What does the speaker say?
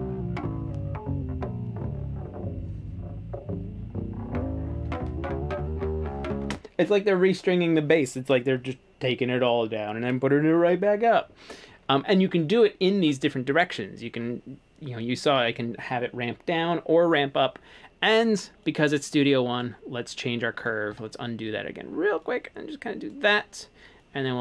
It's like they're restringing the bass. It's like they're just taking it all down and then putting it right back up. And you can do it in these different directions. You can, you saw I can have it ramp down or ramp up. And because it's Studio One, let's change our curve. Let's undo that again real quick and just kind of do that. And then